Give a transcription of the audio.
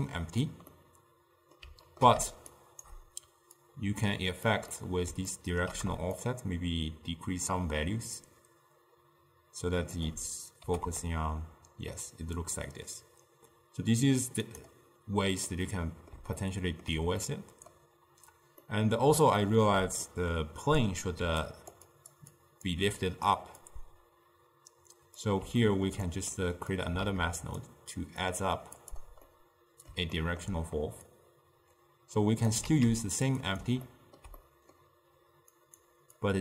empty, but you can effect with this directional offset, maybe decrease some values so that it's focusing on, yes, it looks like this. So this is the ways that you can potentially deal with it. And also I realized the plane should be lifted up. So here we can just create another mask node to add up a directional fold. So we can still use the same empty, but